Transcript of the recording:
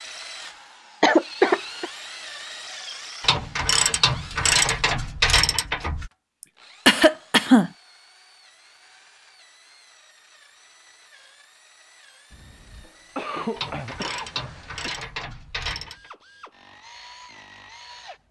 (no speech)